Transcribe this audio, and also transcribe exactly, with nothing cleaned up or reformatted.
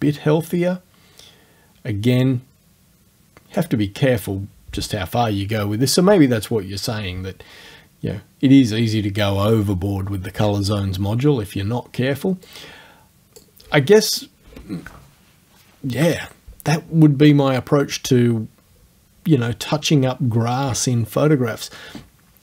bit healthier. Again, have to be careful just how far you go with this. So maybe that's what you're saying, that you know, it is easy to go overboard with the color zones module if you're not careful. I guess, yeah, that would be my approach to, you know, touching up grass in photographs.